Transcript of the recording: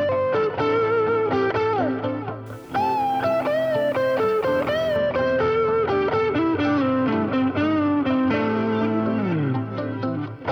(no speech)